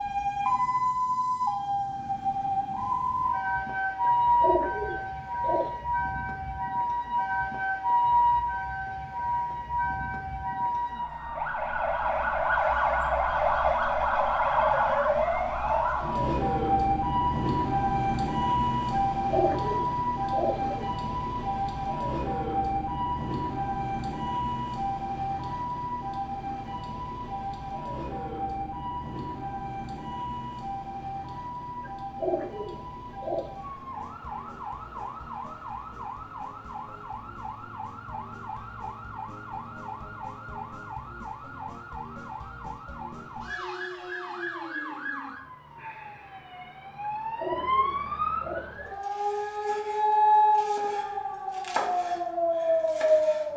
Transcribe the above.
(no speech)